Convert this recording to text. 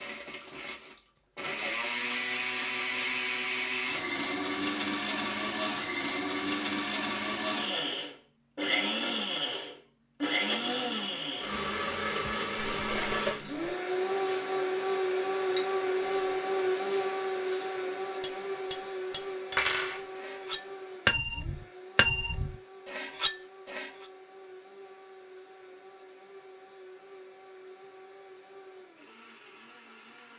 (no speech)